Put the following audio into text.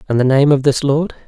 And the name of this lord?